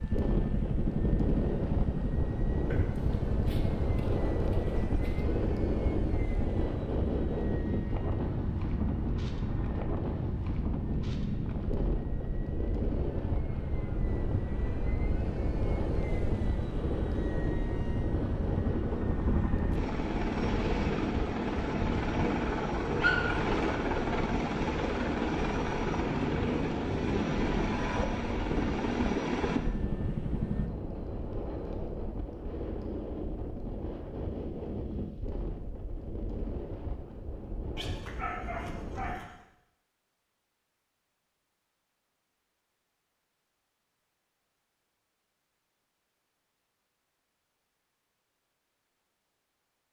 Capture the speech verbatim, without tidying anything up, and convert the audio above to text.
(no speech)